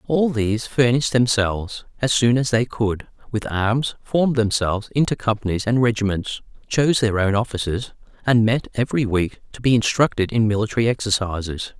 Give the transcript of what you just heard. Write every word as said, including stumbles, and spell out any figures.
All these furnished themselves as soon as they could with arms, formed themselves into companies and regiments, chose their own officers, and met every week to be instructed in military exercises.